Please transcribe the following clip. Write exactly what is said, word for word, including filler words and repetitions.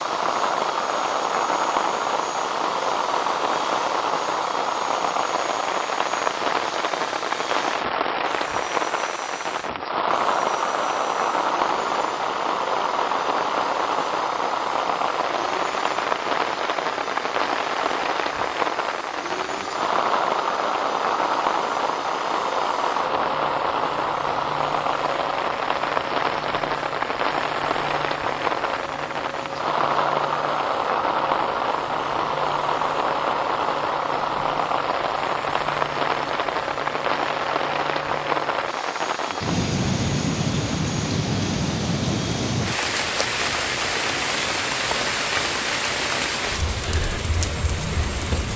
(no speech)